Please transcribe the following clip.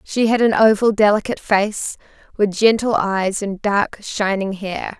She had an oval, delicate face, with gentle eyes and dark, shining hair.